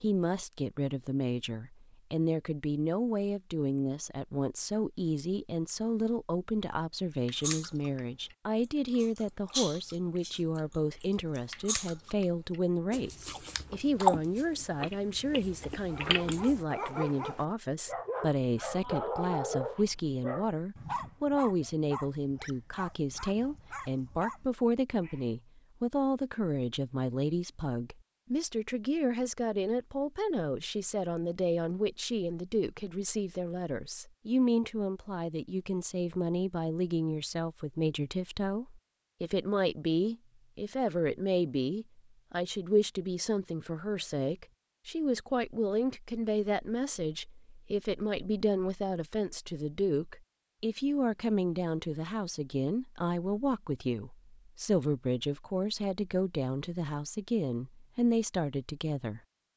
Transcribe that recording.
He must get rid of the Major, and there could be no way of doing this at once so easy and so little open to observation as marriage. "I did hear that the horse in which you are both interested had failed to win the race." "If he were on your side, I'm sure he's the kind of man you'd like to bring into office." But a second glass of whiskey and water would always enable him to cock his tail and bark before the company with all the courage of my lady's pug. "Mr. Tregear has got in at Polpenno," she said on the day on which she and the Duke had received their letters. "You mean to imply that you can save money by leaguing yourself with Major Tifto?" "If it might be, if ever it may be, I should wish to be something for her sake." She was quite willing to convey that message, if it might be done without offence to the Duke. "If you are coming down to the house again, I will walk with you." Silverbridge, of course, had to go down to the house again, and they started together.